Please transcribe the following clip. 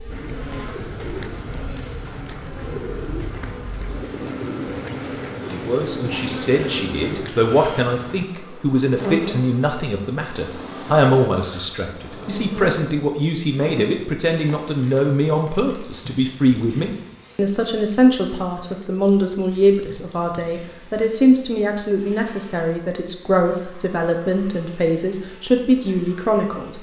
It was, and she said she did, though what can I think, who was in a fit and knew nothing of the matter? I am almost distracted. You see presently what use he made of it, pretending not to know me on purpose, to be free with me. It is such an essential part of the mundus mulieribus of our day that it seems to me absolutely necessary that its growth, development and phases should be duly chronicled.